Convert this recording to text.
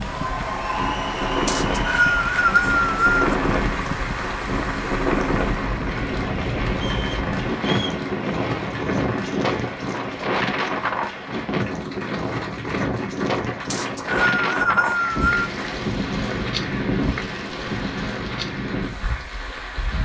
(no speech)